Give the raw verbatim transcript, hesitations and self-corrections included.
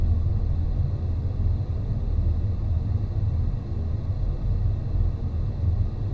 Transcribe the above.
(no speech)